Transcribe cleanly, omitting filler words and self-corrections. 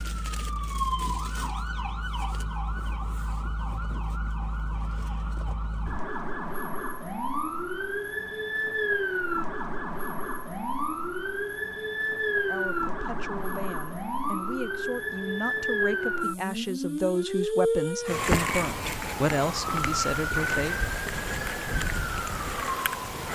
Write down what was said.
Ban, and we exhort you not to rake up the ashes of those whose weapons have been burnt. What else can be said of your faith?